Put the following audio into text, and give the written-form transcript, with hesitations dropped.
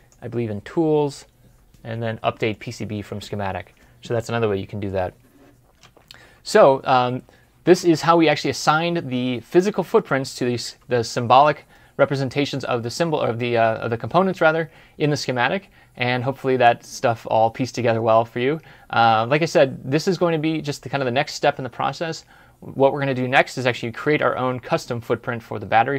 I believe in Tools, and then Update PCB from Schematic. So that's another way you can do that. So this is how we actually assigned the physical footprints to the symbolic representations of the symbol, or of the components rather, in the schematic, and hopefully that stuff all pieced together well for you. Like I said, this is going to be just kind of the next step in the process. What we're going to do next is actually create our own custom footprint for the battery